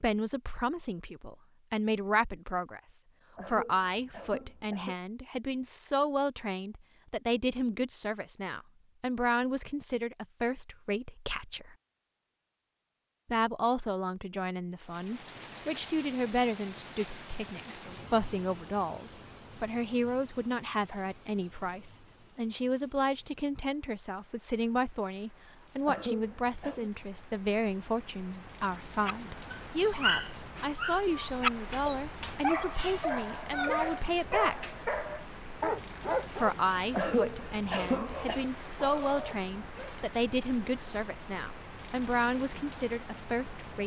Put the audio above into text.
Ben was a promising pupil and made rapid progress, for eye, foot, and hand had been so well trained that they did him good service now, and Brown was considered a first-rate catcher. Bab also longed to join in the fun, which suited her better than stupid picnics or fussing over dolls, but her heroes would not have her at any price, and she was obliged to content herself with sitting by Thorny and watching with breathless interest the varying fortunes of our side. "You have. I saw you showing the $1, and you could pay for me, and Ma would pay it back." For eye, foot, and hand had been so well trained that they did him good service now, and Brown was considered a first-rate